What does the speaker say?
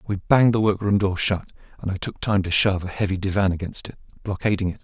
We banged the workroom door shut, and I took time to shove a heavy divan against it, blockading it.